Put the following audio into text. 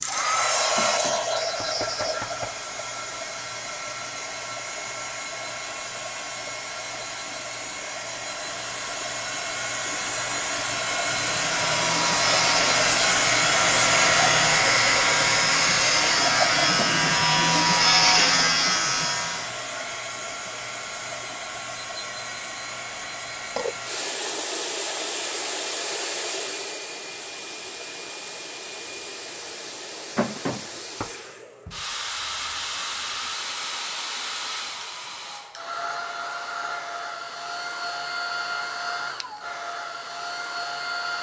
(no speech)